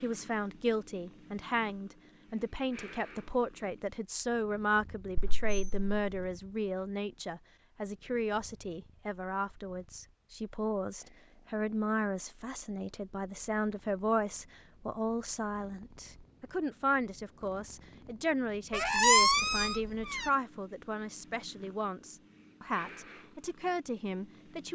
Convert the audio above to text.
He was found guilty and hanged, and the painter kept the portrait that had so remarkably betrayed the murderer's real nature as a curiosity ever afterwards." She paused. Her admirers, fascinated by the sound of her voice, were all silent. "I couldn't find it, of course. It generally takes years to find even a trifle that one especially wants." Hat, it occurred to him that she